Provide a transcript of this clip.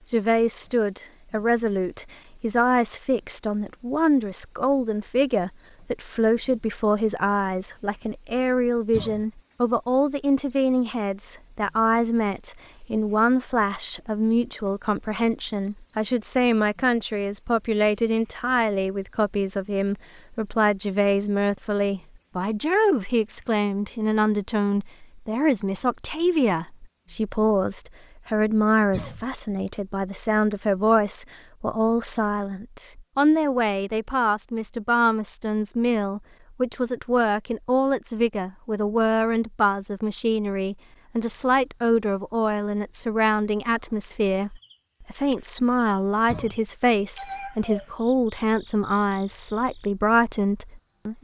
Gervase stood, irresolute, his eyes fixed on that wondrous golden figure that floated before his eyes like an aerial vision. Over all the intervening heads their eyes met in one flash of mutual comprehension. "I should say my country is populated entirely with copies of him," replied Gervase mirthfully. "By Jove!" he exclaimed in an undertone, "there is Miss Octavia!" She paused. Her admirers, fascinated by the sound of her voice, were all silent. On their way they passed Mr. Barmerston's mill, which was at work in all its vigour with a whir and buzz of machinery, and a slight odour of oil in its surrounding atmosphere. A faint smile lighted his face, and his cold handsome eyes slightly brightened.